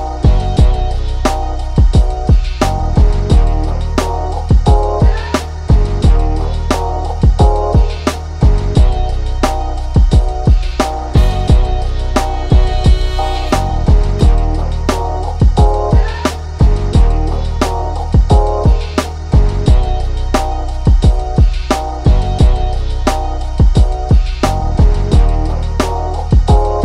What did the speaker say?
(no speech)